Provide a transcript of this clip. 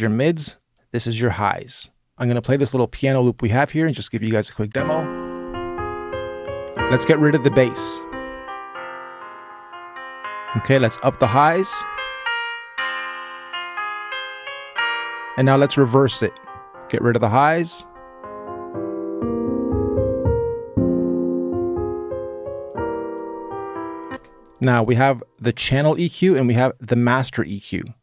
your mids, this is your highs. I'm going to play this little piano loop we have here and just give you guys a quick demo. Let's get rid of the bass. Okay, let's up the highs. And now let's reverse it. Get rid of the highs. Now we have the channel EQ and we have the master EQ.